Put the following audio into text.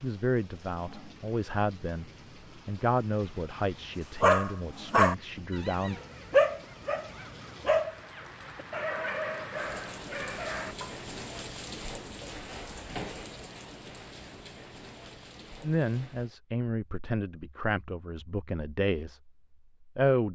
She was very devout, always had been, and God knows what heights she attained and what strength she drew down. And then, as Amory pretended to be cramped over his book in a daze, "Oh,